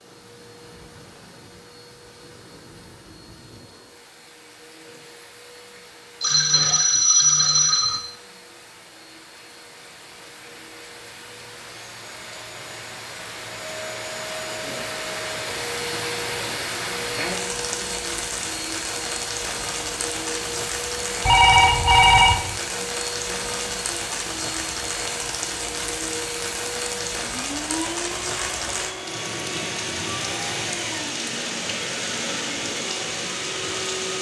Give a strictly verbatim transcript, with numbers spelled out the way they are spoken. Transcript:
(no speech)